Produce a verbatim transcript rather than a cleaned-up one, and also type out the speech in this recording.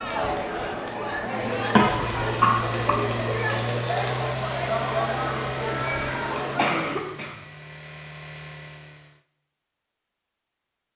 (no speech)